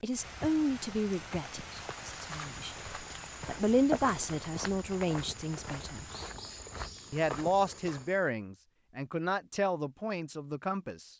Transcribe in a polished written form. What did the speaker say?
It is only to be regretted, Mrs. Mellish, that Belinda Bassett has not arranged things better. He had lost his bearings, and could not tell the points of the compass.